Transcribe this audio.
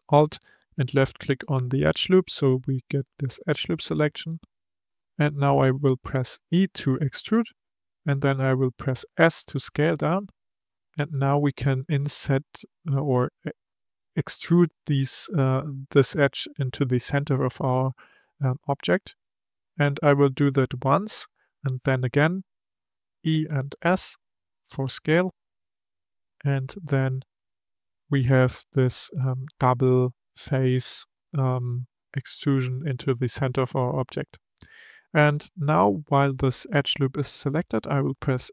Alt and left click on the edge loop, so we get this edge loop selection. And now I will press E to extrude, and then I will press S to scale down. And now we can inset or extrude this edge into the center of our object. And I will do that once, and then again E and S for scale. And then we have this double phase extrusion into the center of our object. And now, while this edge loop is selected, I will press